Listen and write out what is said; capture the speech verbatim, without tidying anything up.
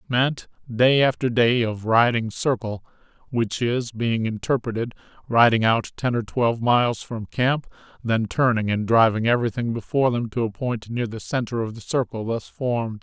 meant day after day of riding circle, which is, being interpreted, riding out ten or twelve miles from camp, then turning and driving everything before them to a point near the center of the circle thus formed.